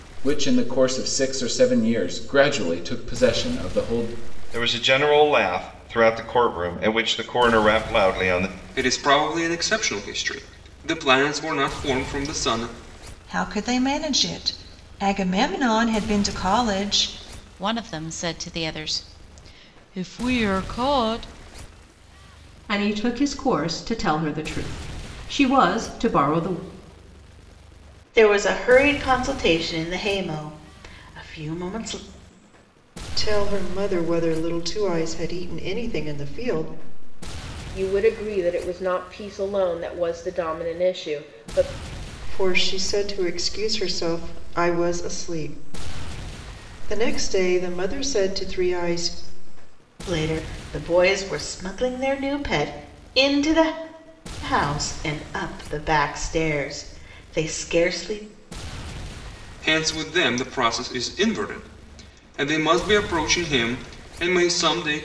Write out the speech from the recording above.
which in the course of 6 or 7 years gradually took possession of the whole. There was a general laugh throughout the courtroom, at which the coroner rapped loudly on the. It is probably an exceptional history. The planets were not formed from the sun. How could they manage it? Agamemnon had been to college. One of them said to the others, "If we are caught." And he took his course to tell her the truth. She was to borrow the. There was a hurried consultation in the haymow. A few moments later. Tell her mother whether little Two Eyes had eaten anything in the field. You would agree that it was not peace alone that was the dominant issue, but. For she said to excuse herself, I was asleep. The next day, the mother said to Three Eyes. Later, the boys were smuggling their new pet into the house and up the back stairs. They scarcely. Hence with them the process is inverted, and they must be approaching him and may someday